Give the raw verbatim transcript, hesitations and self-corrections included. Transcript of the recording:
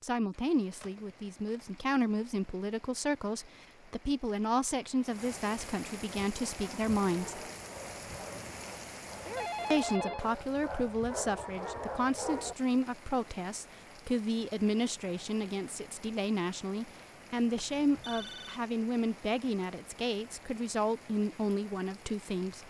Simultaneously with these moves and counter-moves in political circles, the people in all sections of this vast country began to speak their minds. Of popular approval of suffrage, the constant stream of protests to the administration against its delay nationally, and the shame of having women begging at its gates could result in only one of two things.